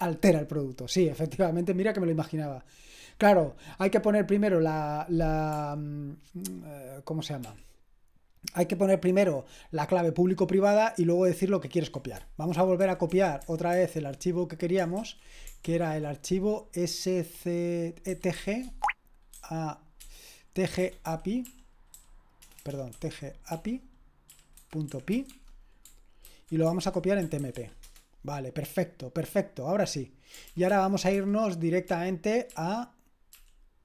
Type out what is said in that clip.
altera el producto. Sí, efectivamente, mira que me lo imaginaba. Claro, hay que poner primero ¿cómo se llama? Hay que poner primero la clave público-privada y luego decir lo que quieres copiar. Vamos a volver a copiar otra vez el archivo que queríamos, que era el archivo tgapi.py y lo vamos a copiar en tmp. Vale, perfecto, perfecto, ahora sí. Y ahora vamos a irnos directamente a